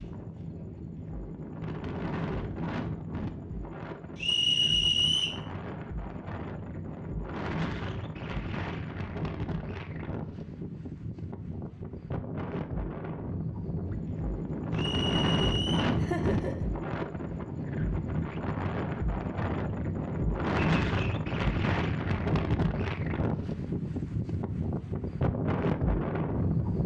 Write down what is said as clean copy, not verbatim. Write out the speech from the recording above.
(no speech)